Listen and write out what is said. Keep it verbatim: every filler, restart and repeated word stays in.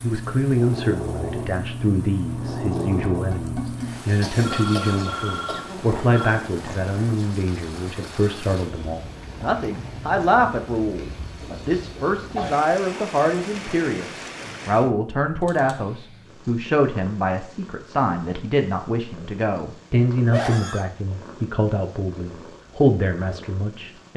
He was clearly uncertain whether to dash through these, his usual enemies, in an attempt to rejoin the herd, or fly backward to that unknown danger which had first startled them all. Nothing. I laugh at Raoul, but this first desire of the heart is imperious. Raoul turned toward Athos, who showed him by a secret sign that he did not wish him to go. Standing up in the bracken, he called out boldly, "Hold there, Master Much!"